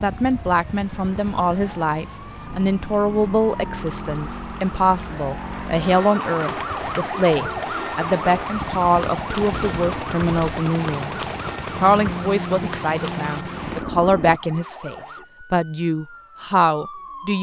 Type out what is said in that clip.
That meant black men from them all his life, an intolerable existence, impossible, a hell on earth, the slave, at the beck and call of two of the worst criminals in New York. Carling's voice was excited now, the color back in his face. "But you, how do